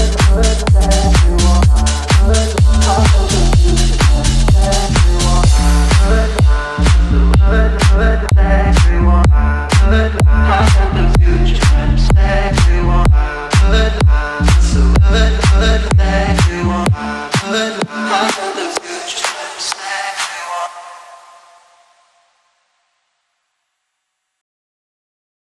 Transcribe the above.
(no speech)